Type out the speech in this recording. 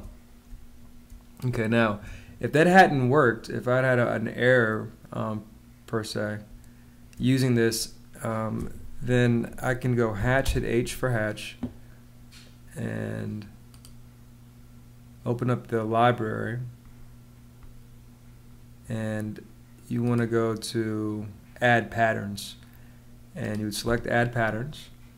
Okay, now if that hadn't worked, if I'd had an error per se using this, then I can go hatch, hit H for hatch, and open up the library, and you want to go to add patterns, and you would select add patterns,